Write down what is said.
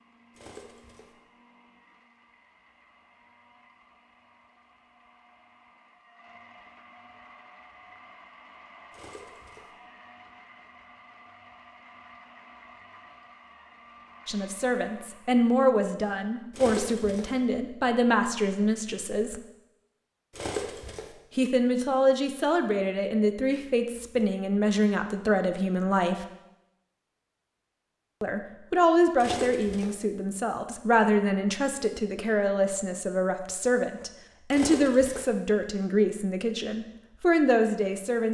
Of servants, and more was done, or superintended, by the masters and mistresses. Heathen mythology celebrated it in the 3 fates spinning and measuring out the thread of human life. Would always brush their evening suit themselves, rather than entrust it to the carelessness of a rough servant, and to the risks of dirt and grease in the kitchen, for in those days servants